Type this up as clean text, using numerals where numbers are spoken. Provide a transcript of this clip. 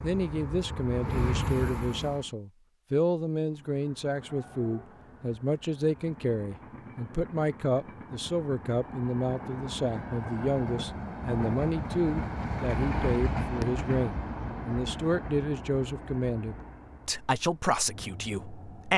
Then he gave this command to the steward of his household: "Fill the men's grain sacks with food, as much as they can carry, and put my cup, the silver cup, in the mouth of the sack of the youngest, and the money too that he paid for his grain." And the steward did as Joseph commanded. "I shall prosecute you.